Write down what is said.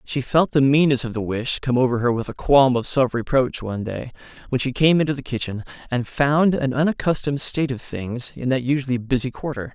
She felt the meanness of the wish come over her with a qualm of self-reproach one day, when she came into the kitchen and found an unaccustomed state of things in that usually busy quarter.